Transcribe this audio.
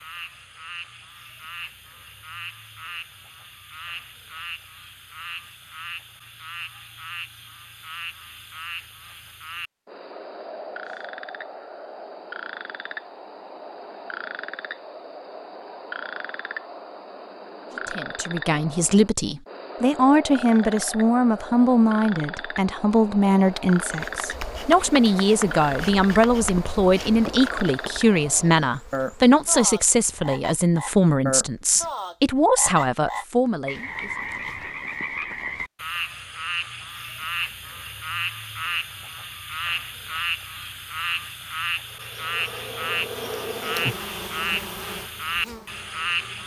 Attempt to regain his liberty. They are to him but a swarm of humble-minded and humble-mannered insects. Not many years ago, the umbrella was employed in an equally curious manner, though not so successfully as in the former instance. It was, however, formerly...